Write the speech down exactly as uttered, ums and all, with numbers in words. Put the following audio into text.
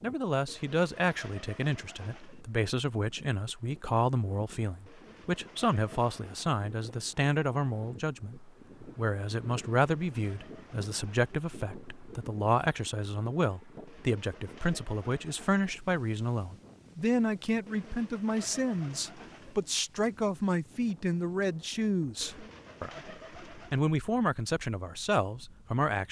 Nevertheless, he does actually take an interest in it, the basis of which in us we call the moral feeling, which some have falsely assigned as the standard of our moral judgment, whereas it must rather be viewed as the subjective effect that the law exercises on the will, the objective principle of which is furnished by reason alone. Then I can't repent of my sins, but strike off my feet in the red shoes. And when we form our conception of ourselves from our actions,